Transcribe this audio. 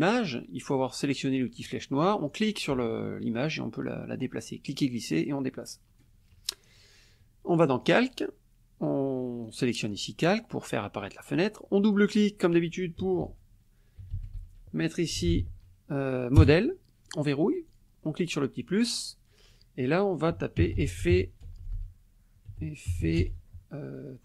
l'image, il faut avoir sélectionné l'outil flèche noire, on clique sur l'image et on peut la déplacer. Cliquer, glisser et on déplace. On va dans Calque, on sélectionne ici Calque pour faire apparaître la fenêtre, on double-clique comme d'habitude pour mettre ici Modèle, on verrouille, on clique sur le petit plus, et là on va taper effet